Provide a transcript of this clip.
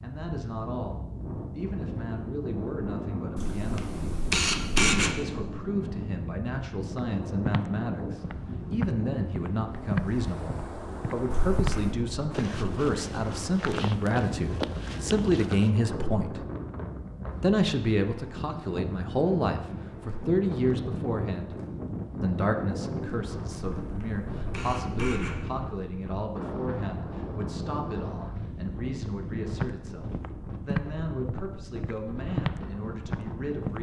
And that is not all. Even if man really were nothing but a piano, even if this were proved to him by natural science and mathematics, even then he would not become reasonable, but would purposely do something perverse out of simple ingratitude, simply to gain his point. Then I should be able to calculate my whole life for 30 years beforehand. Then darkness and curses, so that the mere possibility of calculating it all beforehand would stop it all, and reason would reassert itself. Then man would purposely go mad in order to be rid of reason.